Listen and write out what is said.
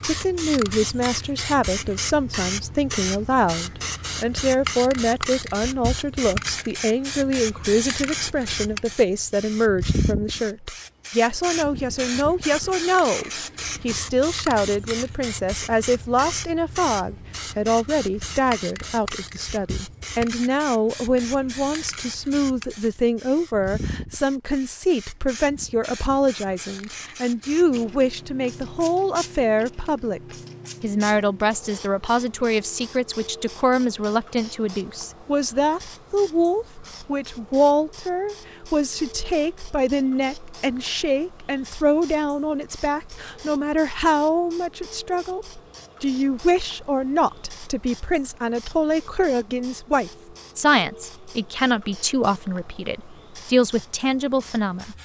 Pippin knew his master's habit of sometimes thinking aloud, and therefore met with unaltered looks the angrily inquisitive expression of the face that emerged from the shirt. "Yes or no, yes or no, yes or no!" he still shouted when the princess, as if lost in a fog, had already staggered out of the study. And now, when one wants to smooth the thing over, some conceit prevents your apologizing, and you wish to make the whole affair public. His marital breast is the repository of secrets which decorum is reluctant to adduce. Was that the wolf which Walter was to take by the neck and shake and throw down on its back, no matter how much it struggled? Do you wish or not to be Prince Anatole Kurágin's wife? Science, it cannot be too often repeated, deals with tangible phenomena.